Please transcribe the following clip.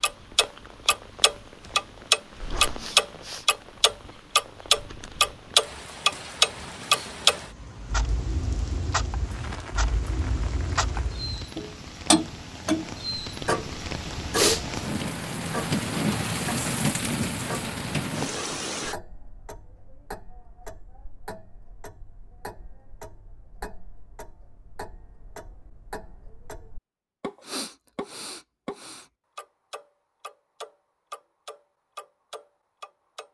(no speech)